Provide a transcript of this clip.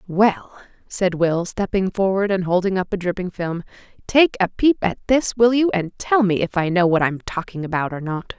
"Well," said Will, stepping forward and holding up a dripping film, "take a peep at this, will you, and tell me if I know what I'm talking about or not."